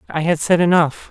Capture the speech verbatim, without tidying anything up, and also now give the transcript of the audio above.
I had said enough.